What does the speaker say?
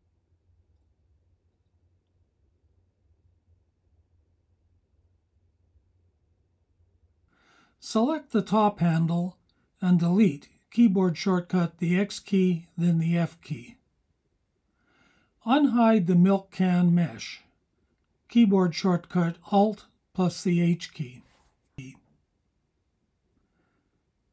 Select the top handle and delete keyboard shortcut the X key, then the F key. Unhide the milk can mesh. Keyboard shortcut Alt plus the H key.